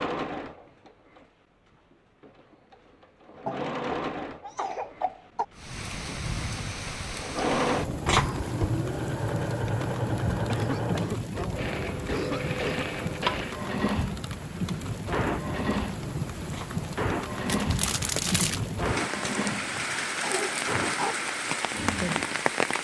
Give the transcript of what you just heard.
(no speech)